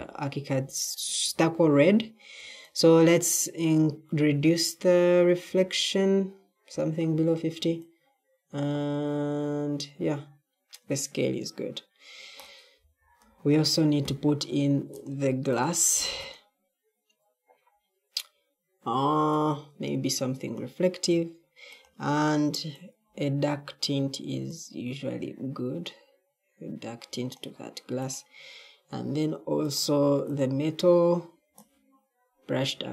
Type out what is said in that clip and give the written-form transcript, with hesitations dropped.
ArchiCAD Starkwall Red. So let's reduce the reflection something below 50, and yeah, the scale is good. We also need to put in the glass. Maybe something reflective, and a dark tint is usually good. A dark tint to that glass, and then also the metal brushed